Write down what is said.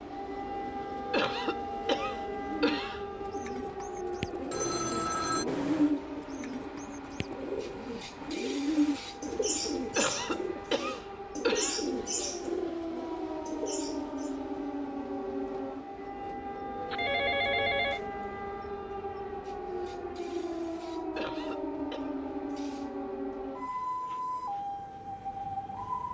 (no speech)